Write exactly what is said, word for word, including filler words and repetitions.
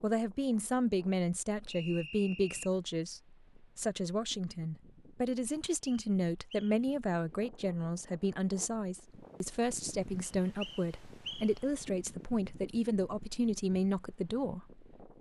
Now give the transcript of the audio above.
Well, there have been some big men in stature who have been big soldiers, such as Washington. But it is interesting to note that many of our great generals have been undersized, his first stepping stone upward, and it illustrates the point that even though opportunity may knock at the door,